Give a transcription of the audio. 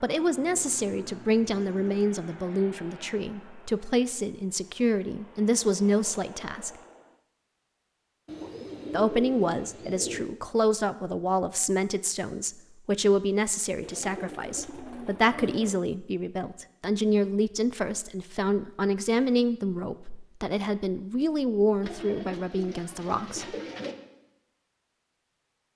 But it was necessary to bring down the remains of the balloon from the tree, to place it in security, and this was no slight task. The opening was, it is true, closed up with a wall of cemented stones, which it would be necessary to sacrifice, but that could easily be rebuilt. The engineer leaped in first and found, on examining the rope, that it had been really worn through by rubbing against the rocks.